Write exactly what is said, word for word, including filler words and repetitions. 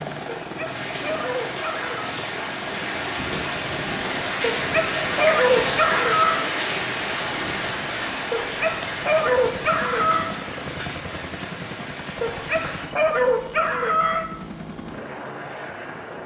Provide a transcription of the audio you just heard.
(no speech)